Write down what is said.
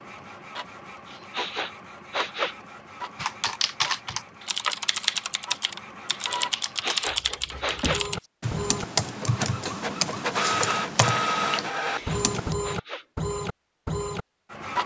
(no speech)